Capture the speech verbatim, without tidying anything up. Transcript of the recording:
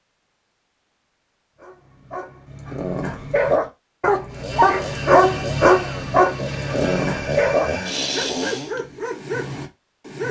(no speech)